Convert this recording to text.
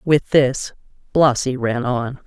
With this, Blasi ran on.